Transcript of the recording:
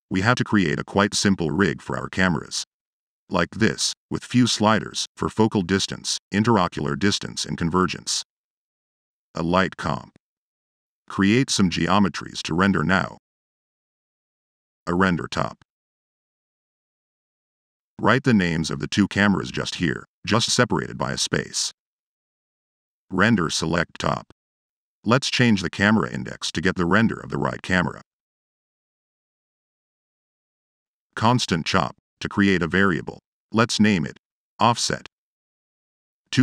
we had to create a quite simple rig for our cameras. Like this, with few sliders, for focal distance, interocular distance and convergence. A light comp. Create some geometries to render now. A render top. Write the names of the two cameras just here, just separated by a space. Render select top. Let's change the camera index to get the render of the right camera. Constant chop, to create a variable. Let's name it offset.